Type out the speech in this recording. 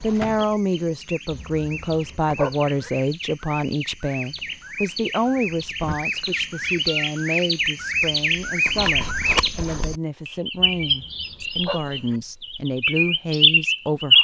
The narrow, meager strip of green close by the water's edge upon each bank was the only response which the Sudan made to spring and summer and the beneficent rain and gardens and a blue haze over